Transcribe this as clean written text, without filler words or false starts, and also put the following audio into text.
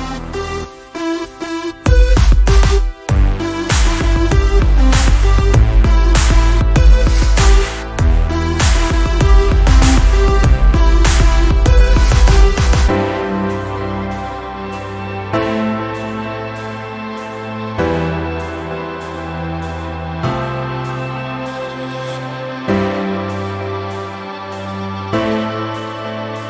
(no speech)